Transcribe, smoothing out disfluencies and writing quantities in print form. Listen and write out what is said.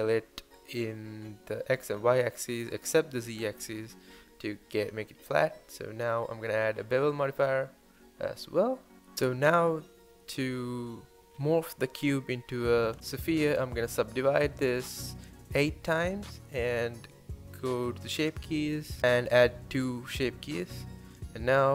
it in the X and Y axes except the Z axis to make it flat. So now I'm gonna add a bevel modifier as well. So now to morph the cube into a sphere, I'm gonna subdivide this 8 times and go to the shape keys and add 2 shape keys. And now